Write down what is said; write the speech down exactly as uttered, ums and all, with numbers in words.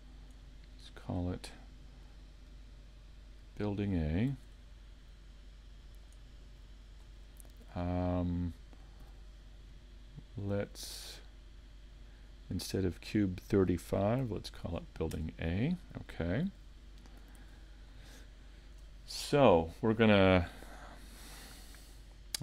Let's call it Building A. Um, let's, instead of cube thirty-five, let's call it Building A. Okay. So we're gonna